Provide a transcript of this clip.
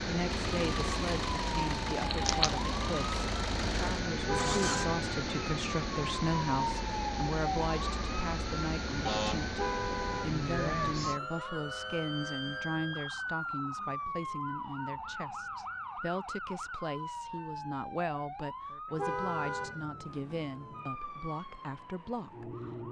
The next day, the sledge attained the upper part of the cliffs. Travelers were too exhausted to construct their snow house and were obliged to pass the night in their tent, enveloped in their buffalo skins and drying their stockings by placing them on their chests. Bell took his place. He was not well, but was obliged not to give in, up block after block.